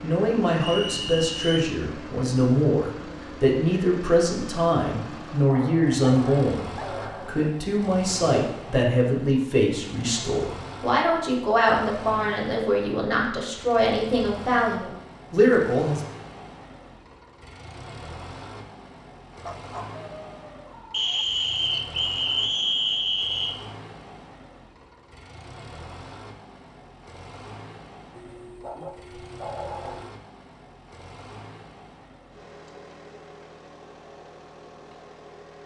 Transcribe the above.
knowing my heart's best treasure was no more, that neither present time nor years unborn could to my sight that heavenly face restore. Why don't you go out in the barn and live where you will not destroy anything of value? Lyrical has...